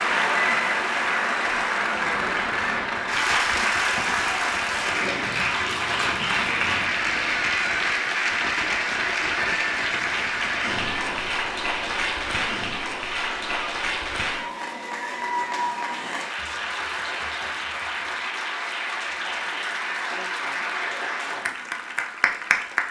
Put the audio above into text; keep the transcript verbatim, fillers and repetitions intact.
(no speech)